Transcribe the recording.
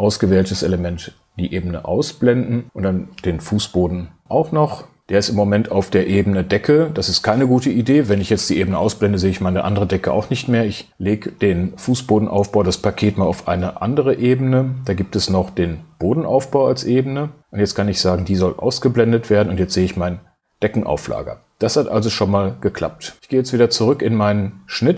ausgewähltes Element die Ebene ausblenden und dann den Fußboden auch noch. Der ist im Moment auf der Ebene Decke. Das ist keine gute Idee. Wenn ich jetzt die Ebene ausblende, sehe ich meine andere Decke auch nicht mehr. Ich lege den Fußbodenaufbau, das Paket mal auf eine andere Ebene. Da gibt es noch den Bodenaufbau als Ebene. Und jetzt kann ich sagen, die soll ausgeblendet werden. Und jetzt sehe ich meinen Deckenauflager. Das hat also schon mal geklappt. Ich gehe jetzt wieder zurück in meinen Schnitt